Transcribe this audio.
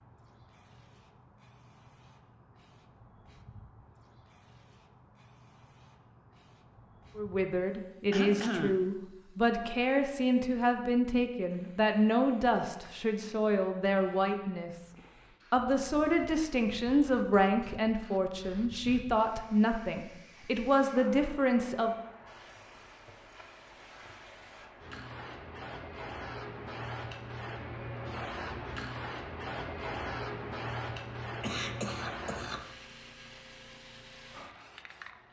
Were withered, it is true, but care seemed to have been taken that no dust should soil their whiteness. Of the sordid distinctions of rank and fortune she thought nothing. It was the difference of